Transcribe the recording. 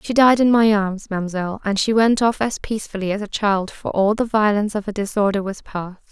She died in my arms, mademoiselle, and she went off as peacefully as a child, for all the violence of her disorder was past.